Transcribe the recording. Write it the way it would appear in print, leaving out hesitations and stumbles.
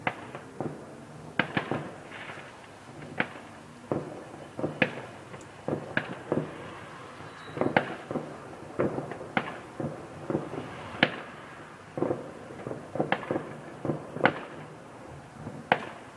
(no speech)